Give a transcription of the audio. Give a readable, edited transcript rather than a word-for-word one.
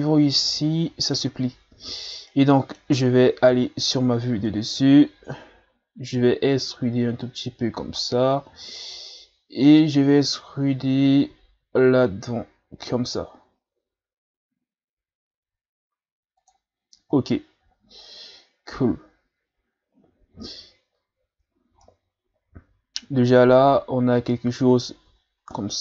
niveau ici, ça se plie. Et donc, je vais aller sur ma vue de dessus. Je vais extruder un tout petit peu comme ça. Et je vais extruder là-dedans, comme ça. Ok. Cool. Déjà là, on a quelque chose comme ça.